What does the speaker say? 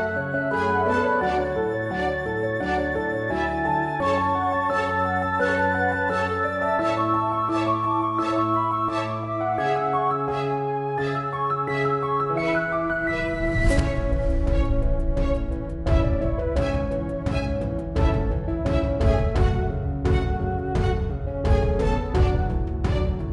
(no speech)